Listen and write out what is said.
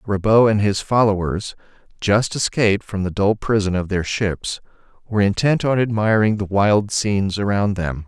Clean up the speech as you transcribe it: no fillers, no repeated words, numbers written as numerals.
Ribault and his followers, just escaped from the dull prison of their ships, were intent on admiring the wild scenes around them.